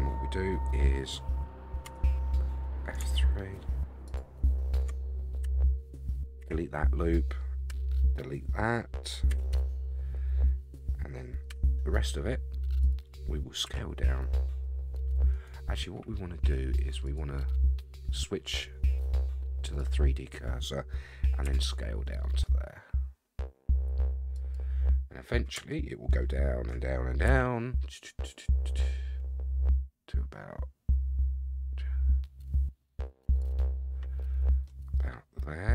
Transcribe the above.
And what we do is F3, delete that loop, delete that, and then the rest of it we will scale down. Actually, what we want to do is we want to switch to the 3D cursor and then scale down to there. And eventually it will go down and down and down to about there.